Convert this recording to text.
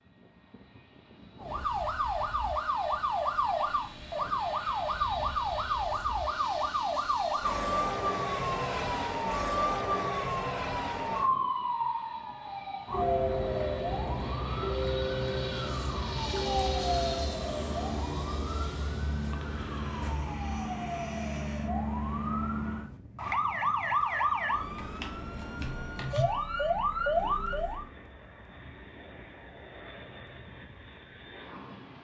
(no speech)